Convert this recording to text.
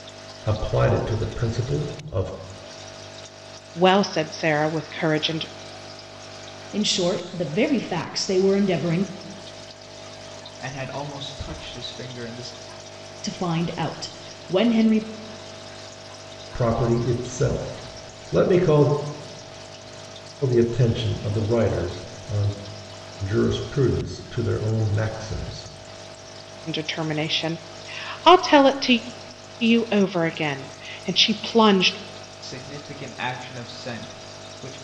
applied it to the principle of... Well, said Sarah with courage and... In short, the very facts they were endeavoring... and had almost touched his finger in this... to find out. When Henry... Property itself. Let me call the attention of the writers on jurisprudence to their own maxims. And determination. I'll tell it to you over again. And she plunged. Significant action of scent.